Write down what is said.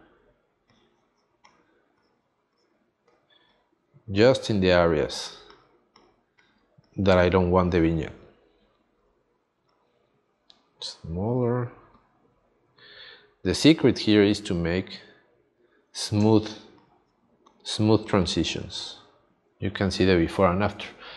just in the areas that I don't want the vignette. Smaller. The secret here is to make smooth transitions. You can see the before and after.